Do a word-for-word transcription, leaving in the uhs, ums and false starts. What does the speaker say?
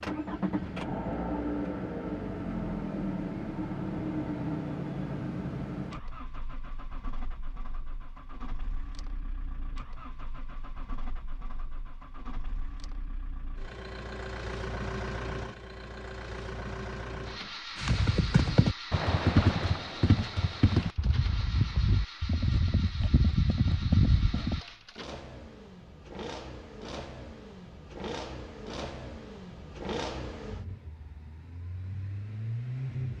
(no speech)